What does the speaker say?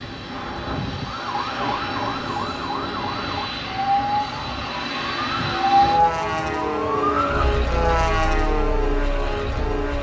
(no speech)